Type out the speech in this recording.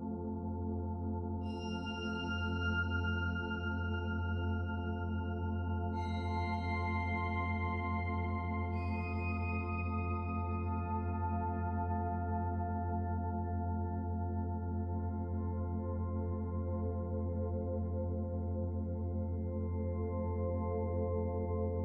(no speech)